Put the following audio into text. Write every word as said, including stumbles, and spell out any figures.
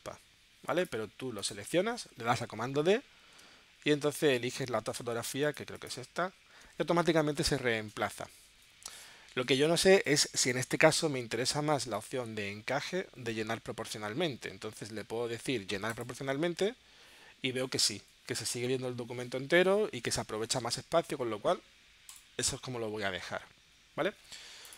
¿vale? Pero tú lo seleccionas, le das a comando D y entonces eliges la otra fotografía, que creo que es esta, y automáticamente se reemplaza. Lo que yo no sé es si en este caso me interesa más la opción de encaje de llenar proporcionalmente. Entonces le puedo decir llenar proporcionalmente y veo que sí, que se sigue viendo el documento entero y que se aprovecha más espacio, con lo cual eso es como lo voy a dejar, ¿vale?